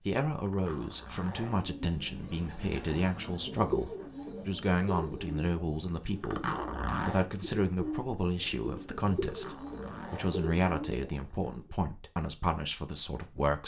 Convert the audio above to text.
The error arose from too much attention being paid to the actual struggle which was going on between the nobles and the people, without considering the probable issue of the contest, which was in reality the important point, and as punished for this sort of work